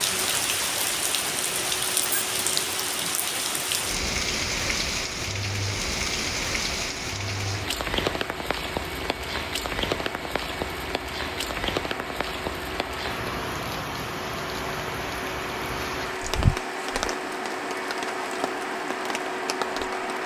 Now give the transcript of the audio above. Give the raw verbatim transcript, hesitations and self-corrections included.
(no speech)